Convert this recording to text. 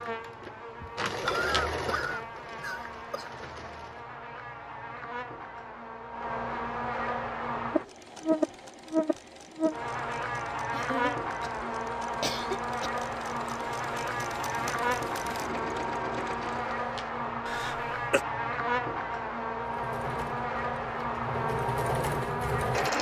(no speech)